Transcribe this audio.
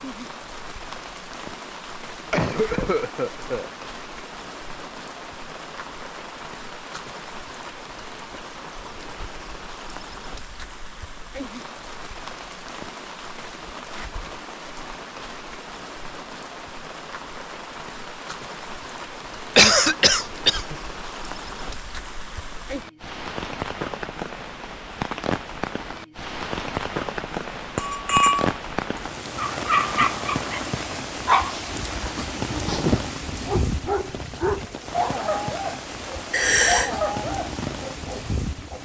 (no speech)